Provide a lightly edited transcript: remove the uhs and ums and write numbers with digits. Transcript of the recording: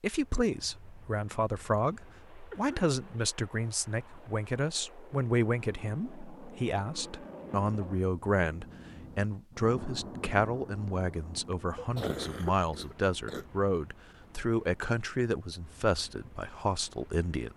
If you please, Grandfather Frog, why doesn't Mr. Greensnake wink at us when we wink at him? He asked. On the Rio Grande, and drove his cattle and wagons over hundreds of miles of desert road through a country that was infested by hostile Indians.